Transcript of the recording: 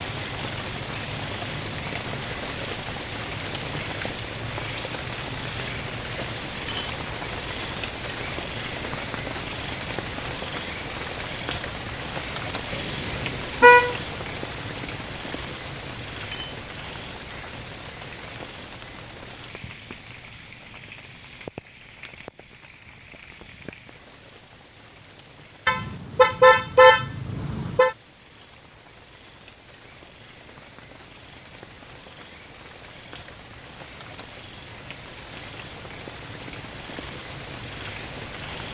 (no speech)